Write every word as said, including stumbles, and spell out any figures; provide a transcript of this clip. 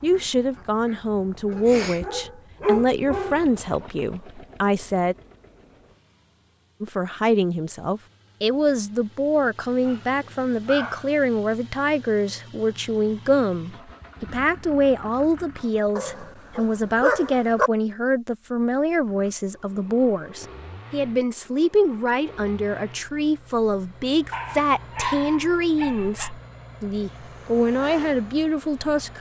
"You should have gone home to Woolwich and let your friends help you," I said, for hiding himself. "It was the boar coming back from the big clearing where the tigers were chewing gum. He packed away all the peels and was about to get up when he heard the familiar voices of the boars. He had been sleeping right under a tree full of big fat tangerines. But when I had a beautiful tusk